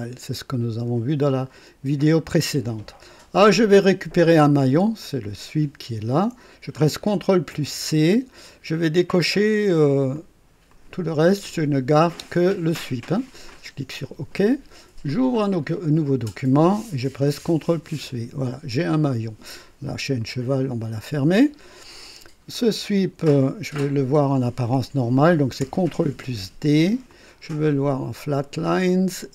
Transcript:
C'est ce que nous avons vu dans la vidéo précédente. Alors je vais récupérer un maillon, c'est le sweep qui est là. Je presse CTRL plus C. Je vais décocher tout le reste, je ne garde que le sweep. Je clique sur OK. J'ouvre un nouveau document et je presse CTRL plus V. Voilà, j'ai un maillon. La chaîne cheval, on va la fermer. Ce sweep, je vais le voir en apparence normale, donc c'est CTRL plus D. Je vais le voir en flat lines